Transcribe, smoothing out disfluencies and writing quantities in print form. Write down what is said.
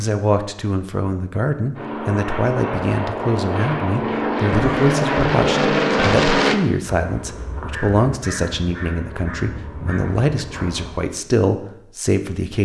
As I walked to and fro in the garden, and the twilight began to close around me, their little voices were hushed, and that peculiar silence, which belongs to such an evening in the country, when the lightest trees are quite still, save for the occasional